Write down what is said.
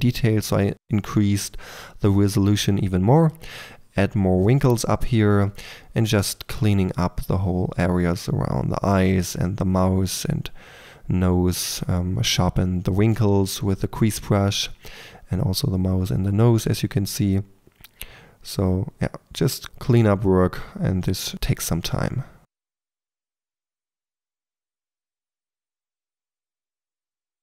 detail, so I increased the resolution even more, add more wrinkles up here, and just cleaning up the whole areas around the eyes and the mouth and nose. Sharpen the wrinkles with the crease brush, and also the mouth and the nose, as you can see. So yeah, just clean up work, and this takes some time.